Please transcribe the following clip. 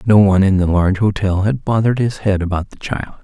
No one in the large hotel had bothered his head about the child.